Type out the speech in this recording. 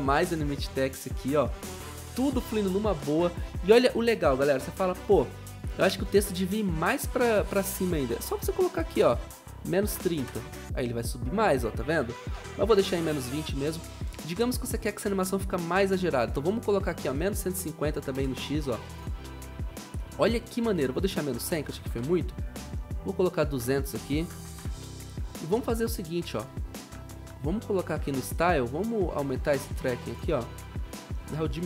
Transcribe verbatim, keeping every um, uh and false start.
Mais Animate Text aqui, ó. Tudo fluindo numa boa. E olha o legal, galera. Você fala, pô, eu acho que o texto devia ir mais pra, pra cima ainda. É só você colocar aqui, ó, menos trinta. Aí ele vai subir mais, ó, tá vendo? Eu vou deixar em menos vinte mesmo. Digamos que você quer que essa animação fique mais exagerada. Então vamos colocar aqui, ó, menos cento e cinquenta também no X, ó. Olha que maneiro. Vou deixar menos cem, que eu acho que foi muito. Vou colocar duzentos aqui. E vamos fazer o seguinte, ó. Vamos colocar aqui no Style. Vamos aumentar esse tracking aqui, ó.